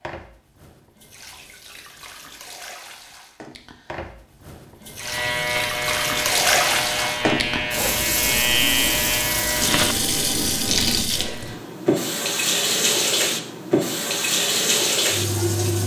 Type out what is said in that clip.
(no speech)